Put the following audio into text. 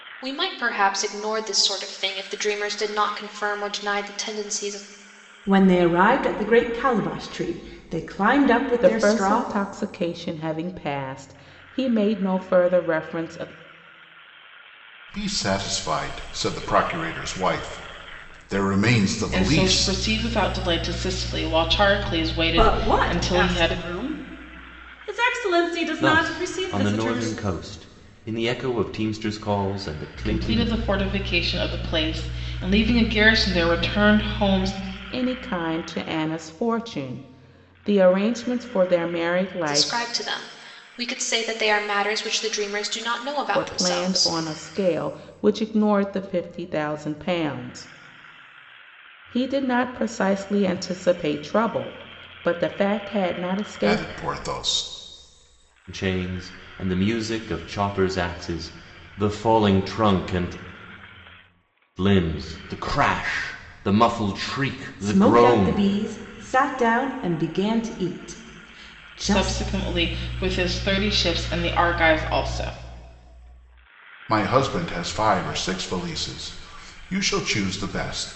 We might perhaps ignore this sort of thing if the dreamers did not confirm or deny the tendencies. When they arrived at the great calabash tree, they climbed up with their straw. The first intoxication having passed, he made no further reference of. Be satisfied, said the procurator's wife. There remains the valise. And so proceed without delay to Sicily, while Charicles waited until he had room. His Excellency does not receive visitors. On the northern coast, in the echo of teamsters' calls and the clinking. Completed the fortification of the place, and leaving a garrison there, returned home any kind to Anna's fortune. The arrangements for their married life. Described to them. We could say that they are matters which the dreamers do not know about themselves. Planned on a scale which ignored the £50,000. He did not precisely anticipate trouble, but the fact had not escaped. Added Porthos. Chains and the music of choppers' axes, the falling trunk and limbs, the crash, the muffled shriek, the groan. Smoked out the bees, sat down, and began to eat. Subsequently, with his 30 ships and the Argives also. My husband has 5 or 6 valises. You shall choose the best.